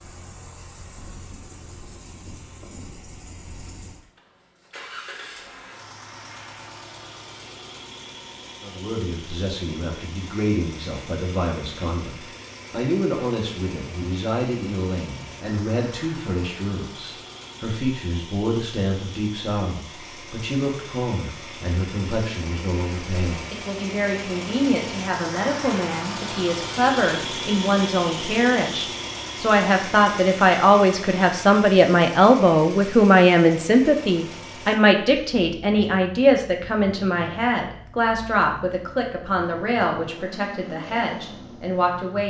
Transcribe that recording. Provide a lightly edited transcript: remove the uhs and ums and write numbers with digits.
Unworthy of possessing him after degrading himself by the vilest conduct. I knew an honest widow who resided in a lane and who had 2 furnished rooms. Her features bore the stamp of deep sorrow, but she looked calmer, and her complexion was no longer pale. It will be very convenient to have a medical man if he is clever in one's own parish. So I have thought that if I always could have somebody at my elbow with whom I am in sympathy, I might dictate any ideas that come into my head. Glass dropped with a click upon the rail which protected the hedge, and walked away